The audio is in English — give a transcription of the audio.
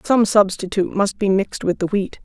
Some substitute must be mixed with the wheat.